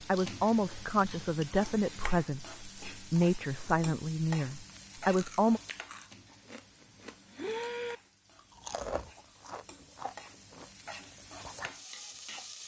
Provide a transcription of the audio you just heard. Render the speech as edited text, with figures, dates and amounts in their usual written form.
I was almost conscious of a definite presence, nature silently near. I was almost...